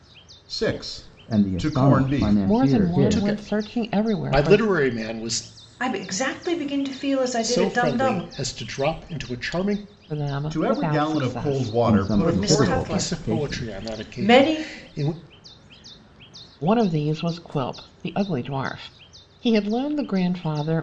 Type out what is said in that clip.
6. And the to corned beef. More than one went searching everywhere. My literary man was... I exactly begin to feel as I did at Dum Dum. As to drop into a charming... To every gallon of cold water, put a piece of poetry on that occasion. Many... One of these was Quilp, the ugly dwarf. He had loaned the grandfather